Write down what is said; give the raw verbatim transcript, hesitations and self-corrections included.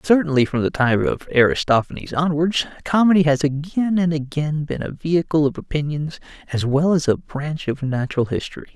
Certainly from the time of Aristophanes onwards, comedy has again and again been a vehicle of opinions as well as a branch of natural history.